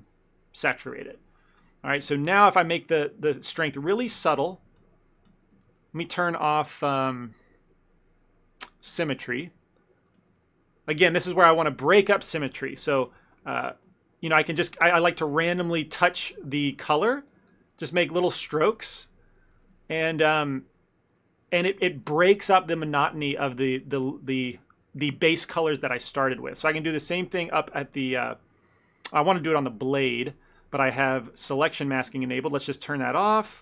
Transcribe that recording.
saturate it. All right, so now if I make the strength really subtle, let me turn off symmetry. Again, this is where I want to break up symmetry. So, you know, I like to randomly touch the color, just make little strokes, and it breaks up the monotony of the base colors that I started with. So I can do the same thing up at the, I want to do it on the blade, but I have selection masking enabled. Let's just turn that off.